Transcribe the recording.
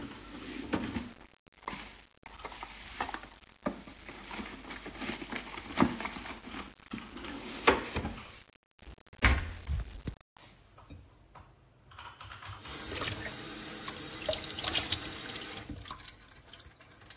(no speech)